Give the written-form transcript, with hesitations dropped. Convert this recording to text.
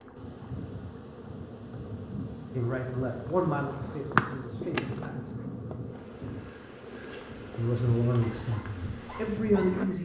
In right and left. 1 mile and 52 location maps. There was an alarming stop. Every uneasy